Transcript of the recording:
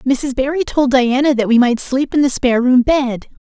Mrs. Barry told Diana that we might sleep in the spare room bed.